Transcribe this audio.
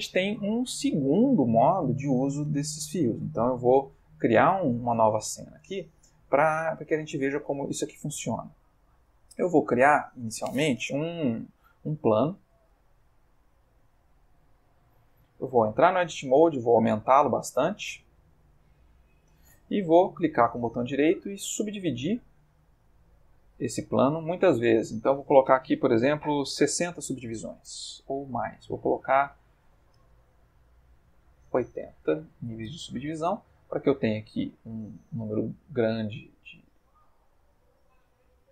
gente tem um segundo modo de uso desses fios. Então eu vou criar uma nova cena aqui para que a gente veja como isso aqui funciona. Eu vou criar inicialmente um plano. Eu vou entrar no Edit Mode, vou aumentá-lo bastante. E vou clicar com o botão direito e subdividir esse plano muitas vezes. Então eu vou colocar aqui, por exemplo, 60 subdivisões ou mais. Vou colocar 80 níveis de subdivisão para que eu tenha aqui um número grande